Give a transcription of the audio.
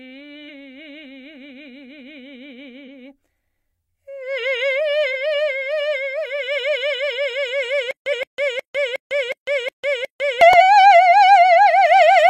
(no speech)